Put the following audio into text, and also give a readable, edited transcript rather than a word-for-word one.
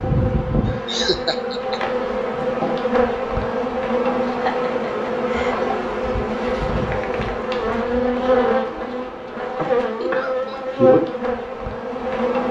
Cute.